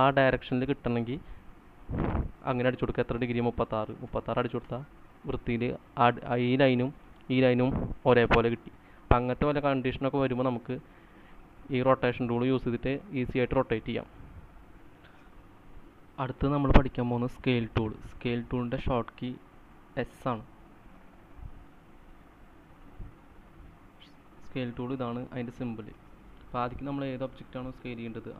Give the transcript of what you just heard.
ആ ഡയറക്ഷനിൽ കിട്ടണമെങ്കിൽ അങ്ങനെ അടിച്ചു കൊടുക്കുക. എത്ര ഡിഗ്രി? 36 അടിച്ചു കൊടുത്താൽ വൃത്തിയിൽ ഈ ലൈനും ഒരേപോലെ കിട്ടി. അപ്പം അങ്ങനത്തെ വല്ല കണ്ടീഷനൊക്കെ വരുമ്പോൾ നമുക്ക് ഈ റൊട്ടേഷൻ ടൂൾ യൂസ് ചെയ്തിട്ട് ഈസി ആയിട്ട് റൊട്ടേറ്റ് ചെയ്യാം. അടുത്ത് നമ്മൾ പഠിക്കാൻ പോകുന്നത് scale tool. Scale ടൂളിൻ്റെ short key S ആണ്. സ്കെയിൽ ടൂൾ ഇതാണ് അതിൻ്റെ സിമ്പിൾ. അപ്പോൾ ആദ്യം നമ്മൾ ഏത് ഒബ്ജക്റ്റാണോ സ്കെയിൽ ചെയ്യേണ്ടത്